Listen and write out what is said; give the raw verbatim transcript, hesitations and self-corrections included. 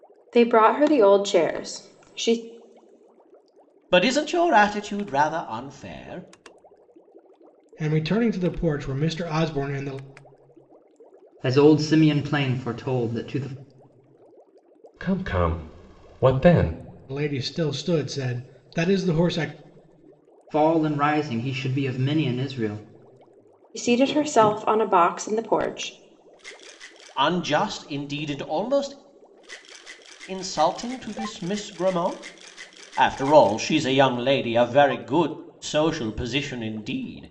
They brought her the old chairs. She... But isn't your attitude rather unfair? And returning to the porch where Mister Osborne and the... As old Simeon Plain foretold that to the... Come, come. What then? The lady still stood, said, That is the horse I... Fall and rising, he should be of many in Israel. She seated herself on a box in the porch. Unjust, indeed, and almost insulting to this Miss Grammont. After all, she's a young lady of very good social position indeed.